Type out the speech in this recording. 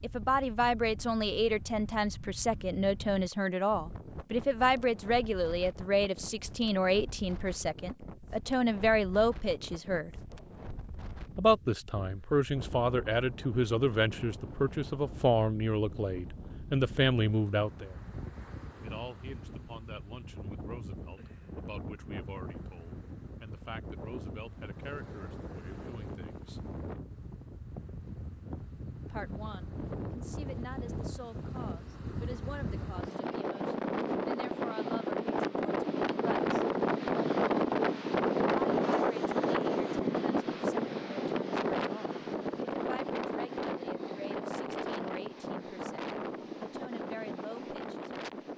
If a body vibrates only 8 or 10 times per second, no tone is heard at all. But if it vibrates regularly at the rate of 16 or 18 per second, a tone of very low pitch is heard. About this time, Pershing's father added to his other ventures the purchase of a farm near Laclede, and the family moved out there. It all hinged upon that luncheon with Roosevelt, about which we have already told, and the fact that Roosevelt had a characteristic way of doing things. Part 1. Conceive it not as the sole cause, but as one of the causes of the emotion, and therefore our love or hatred towards it will be less. The body vibrates only 8 or 10 times per second, no tone is heard at all. If it vibrates regularly at the rate of 16 or 18 per second, a tone of very low pitch is heard.